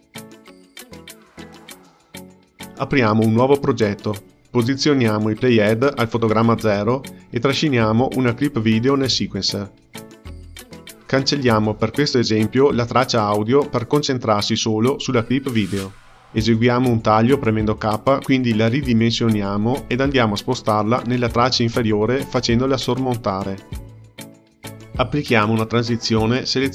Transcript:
Apriamo un nuovo progetto, posizioniamo i playhead al fotogramma 0 e trasciniamo una clip video nel sequencer. Cancelliamo per questo esempio la traccia audio per concentrarsi solo sulla clip video. Eseguiamo un taglio premendo K, quindi la ridimensioniamo ed andiamo a spostarla nella traccia inferiore facendola sormontare. Applichiamo una transizione selezionando